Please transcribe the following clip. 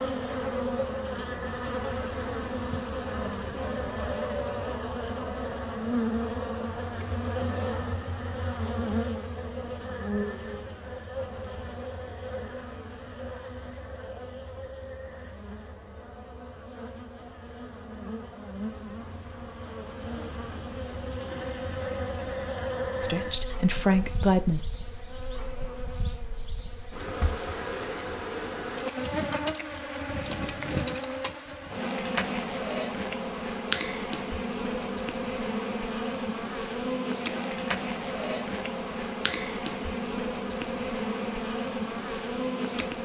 Stretched and frank gladness.